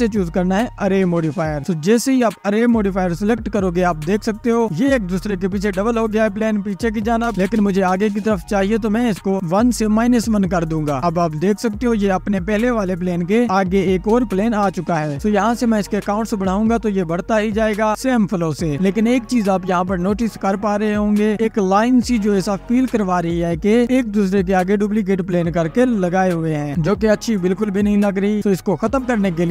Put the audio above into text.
से चूज करना है अरे मॉडिफायर। तो जैसे ही आप अरे मॉडिफायर सिलेक्ट करोगे आप देख सकते हो ये एक दूसरे के पीछे डबल हो गया है प्लेन पीछे की जाना, लेकिन मुझे आगे की तरफ चाहिए तो मैं इसको 1 से -1 कर दूंगा। अब आप देख सकते हो ये अपने पहले वाले प्लेन के आगे एक और प्लेन आ चुका है। तो यहाँ से मैं इसके अकाउंट्स बढ़ाऊंगा तो ये बढ़ता ही जाएगा सेम फ्लो से। लेकिन एक चीज आप यहाँ पर नोटिस कर पा रहे होंगे, एक लाइन सी जो ऐसा फील करवा रही है कि एक दूसरे के आगे डुप्लीकेट प्लेन करके लगाए हुए हैं, जो कि अच्छी बिल्कुल भी नहीं लग रही। तो इसको खत्म करने के लिए